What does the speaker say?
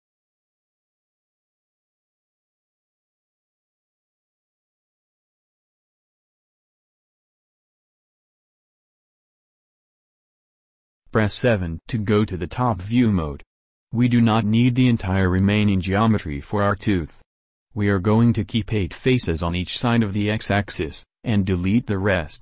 Press 7 to go to the top view mode. We do not need the entire remaining geometry for our tooth. We are going to keep 8 faces on each side of the x-axis, and delete the rest.